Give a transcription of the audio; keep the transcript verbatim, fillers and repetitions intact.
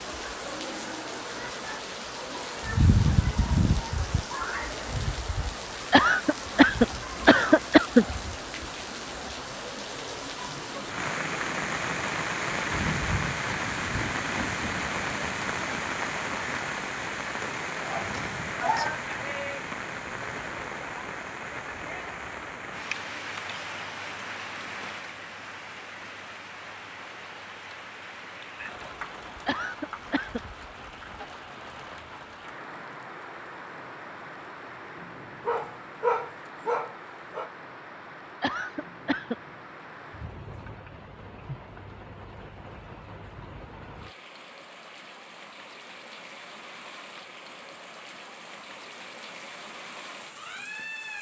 (no speech)